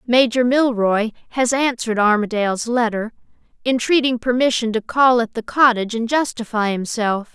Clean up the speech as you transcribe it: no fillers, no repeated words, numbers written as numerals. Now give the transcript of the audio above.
Major Milroy has answered Armadale's letter, entreating permission to call at the cottage and justify himself.